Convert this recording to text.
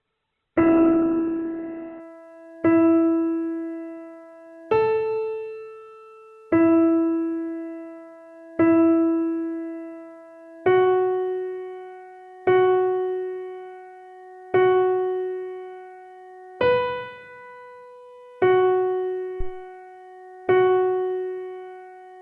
(no speech)